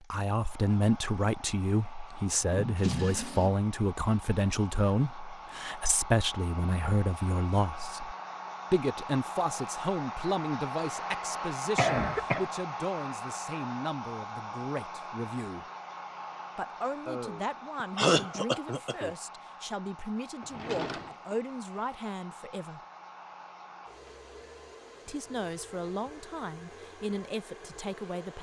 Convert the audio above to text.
"I often meant to write to you," he said, his voice falling to a confidential tone, "especially when I heard of your loss." Bigot and Fawcett's home plumbing device exposition, which adorns the same number of the Great Review. But only to that one who will drink of it first shall be permitted to walk at Odin's right hand forever. His nose for a long time in an effort to take away the